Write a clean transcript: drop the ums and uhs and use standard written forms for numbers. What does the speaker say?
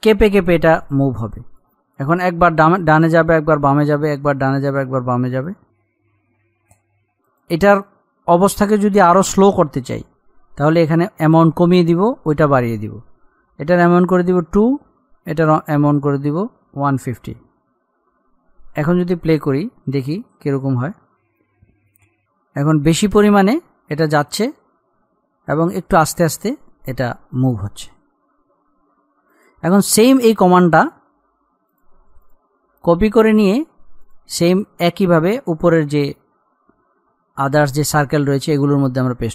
কেঁপে কেঁপে এটা মুভ হবে। এখন একবার ডানে যাবে, একবার বামে যাবে, একবার ডানে যাবে, একবার বামে যাবে। এটার অবস্থাকে যদি আরও স্লো করতে চাই তাহলে এখানে অ্যামাউন্ট কমিয়ে দিব, ওইটা বাড়িয়ে দিব। এটার অ্যামাউন্ট করে দিব 2, এটার অ্যামাউন্ট করে দিব 150। এখন যদি প্লে করি দেখি কীরকম হয়। এখন বেশি পরিমাণে এটা যাচ্ছে এবং একটু আস্তে আস্তে এটা মুভ হচ্ছে। এখন সেম এই কমান্ডটা কপি করে নিয়ে সেম একইভাবে উপরের যে আদার্স যে সার্কেল রয়েছে এগুলোর মধ্যে আমরা পেস্ট